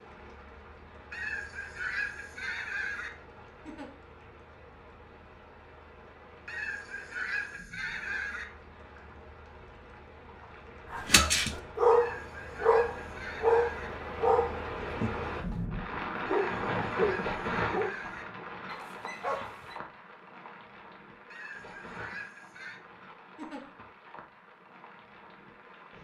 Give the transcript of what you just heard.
(no speech)